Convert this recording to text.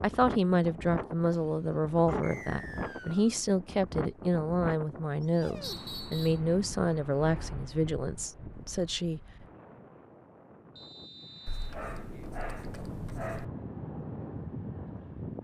I thought he might have dropped the muzzle of the revolver at that, but he still kept it in a line with my nose, and made no sign of relaxing his vigilance, said she.